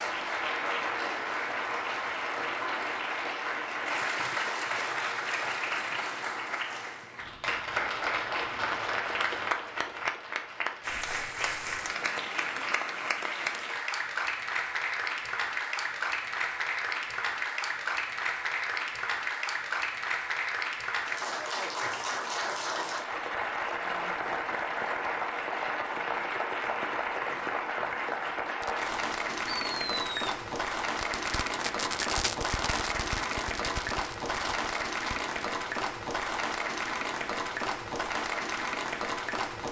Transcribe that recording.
(no speech)